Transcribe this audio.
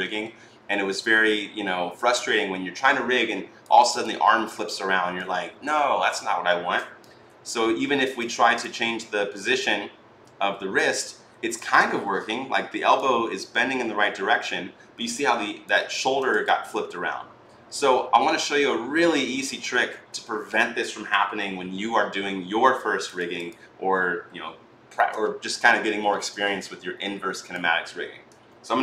rigging, and it was very, you know, frustrating when you're trying to rig and all of a sudden the arm flips around. You're like, no, that's not what I want. So even if we try to change the position of the wrist, it's kind of working. Like the elbow is bending in the right direction, but you see how that shoulder got flipped around. So I want to show you a really easy trick to prevent this from happening when you are doing your first rigging, or, you know, or just kind of getting more experience with your inverse kinematics rigging.